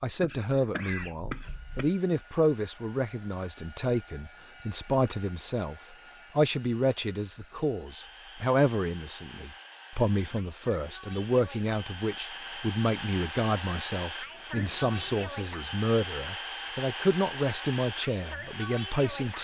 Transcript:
I said to Herbert meanwhile that even if Provis were recognised and taken, in spite of himself, I should be wretched as the cause, however innocently, upon me from the first, and the working out of which would make me regard myself in some sort as his murderer, that I could not rest in my chair, but began pacing